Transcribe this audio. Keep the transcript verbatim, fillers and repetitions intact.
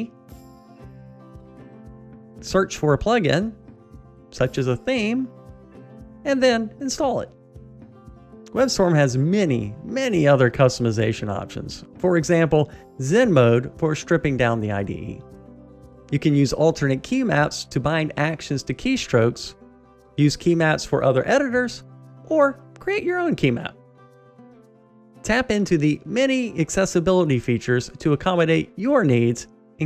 search for a plugin, such as a theme, and then install it. WebStorm has many, many other customization options. For example, Zen mode for stripping down the I D E. You can use alternate key maps to bind actions to keystrokes, use key maps for other editors, or create your own key map. Tap into the many accessibility features to accommodate your needs